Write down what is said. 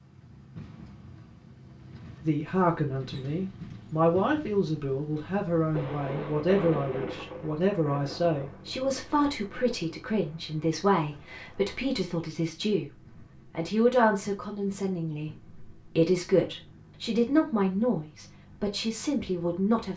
The hearken unto me. My wife Ilsebil will have her own way, whatever I wish, whatever I say. She was far too pretty to cringe in this way, but Peter thought it his due, and he would answer condescendingly, "It is good." She did not mind noise, but she simply would not have